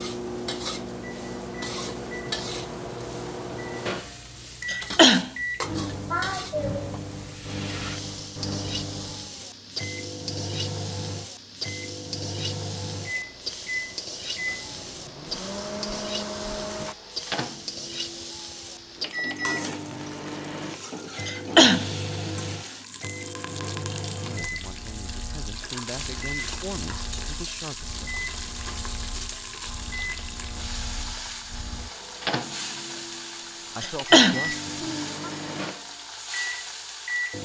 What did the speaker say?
Again before me with a sharp attack. I felt exhausted.